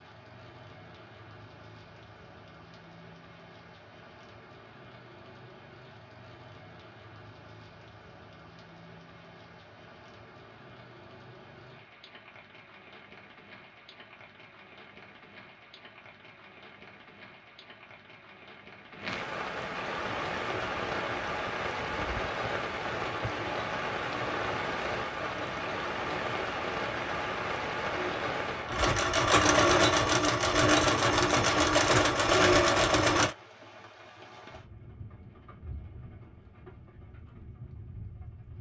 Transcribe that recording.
(no speech)